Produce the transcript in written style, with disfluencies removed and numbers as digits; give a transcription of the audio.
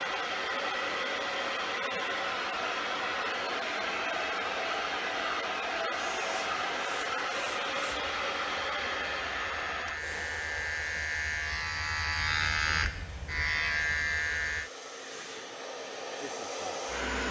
This is fun.